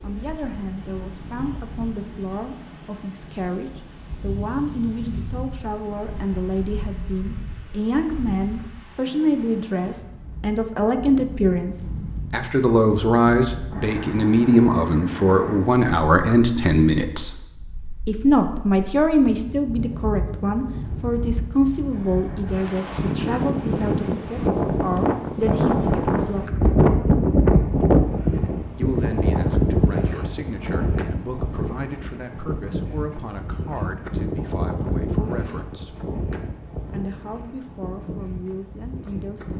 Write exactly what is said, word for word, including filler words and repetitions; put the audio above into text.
On the other hand, there was found upon the floor of this carriage, the one in which the tall traveller and the lady had been, a young man, fashionably dressed, and of elegant appearance. After the loaves rise, bake in a medium oven for one hour and ten minutes. If not, my theory may still be the correct one, for it is conceivable either that he travelled without a ticket, or that his ticket was lost. You will then be asked to write your signature in a book provided for that purpose or upon a card to be filed away for reference. And a half before from Willesden in those two